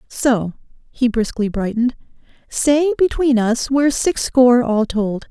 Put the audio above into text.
So, he briskly brightened, say between us we're 60 all told.